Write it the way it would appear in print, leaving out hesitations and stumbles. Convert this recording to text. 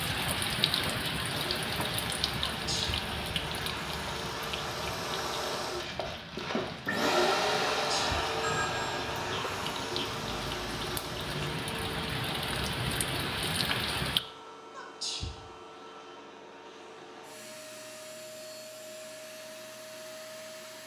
(no speech)